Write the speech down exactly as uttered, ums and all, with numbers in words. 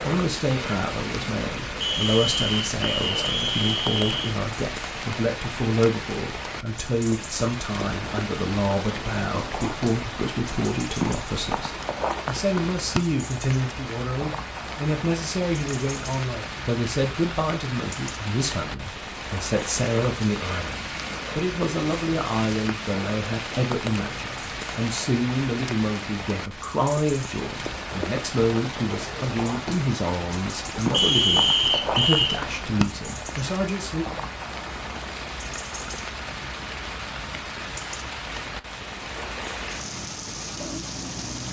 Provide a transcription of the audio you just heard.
One mistake, however, was made. The lower studding sail, instead of being hauled in on deck, was let to fall overboard, and towed some time under the larboard bow before it was reported to the officers. "I said we must see you," continued the orderly, "and if necessary he will wait all night." Then we said good-bye to the mate and his family, and set sail from the island. But it was a lovelier island than they had ever imagined, and soon the little monkey gave a cry of joy, and the next moment he was hugging in his arms another little monkey that had dashed to meet him. The sergeant sleep